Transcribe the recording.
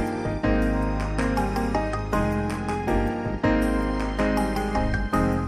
(no speech)